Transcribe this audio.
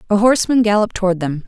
A horseman galloped toward them.